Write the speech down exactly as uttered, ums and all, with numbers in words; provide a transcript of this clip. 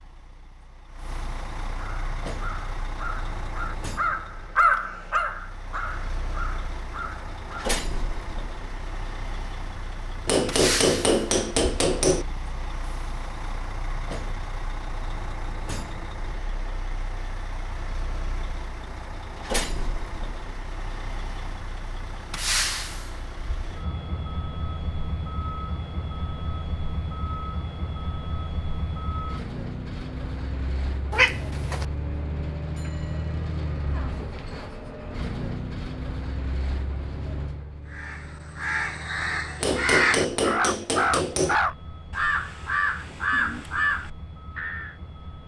(no speech)